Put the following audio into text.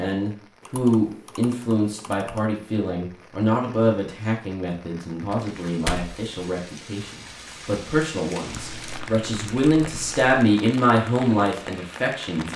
and who, influenced by party feeling, are not above attacking methods and possibly my official reputation, but personal ones. Wretches willing to stab me in my home life and affections